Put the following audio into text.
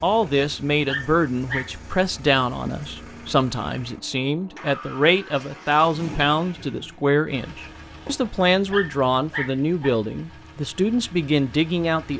All this made a burden which pressed down on us, sometimes, it seemed, at the rate of 1,000 pounds to the square inch. As the plans were drawn for the new building, the students began digging out the